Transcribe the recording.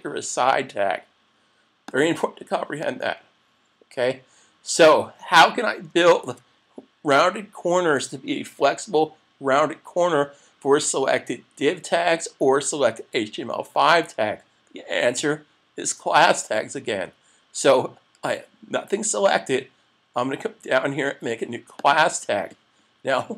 or a side tag. Very important to comprehend that. Okay, so how can I build rounded corners to be a flexible rounded corner for selected div tags or selected HTML5 tags? The answer is class tags again. So I have nothing selected. I'm going to come down here and make a new class tag. Now,